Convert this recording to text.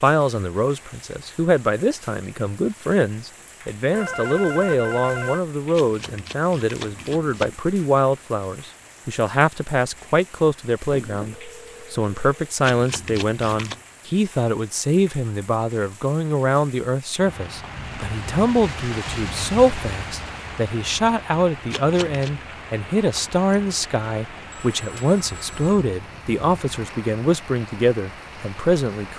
Files and the Rose Princess, who had by this time become good friends, advanced a little way along one of the roads and found that it was bordered by pretty wild flowers. We shall have to pass quite close to their playground. So in perfect silence they went on. He thought it would save him the bother of going around the Earth's surface, but he tumbled through the tube so fast that he shot out at the other end and hit a star in the sky, which at once exploded. The officers began whispering together, and presently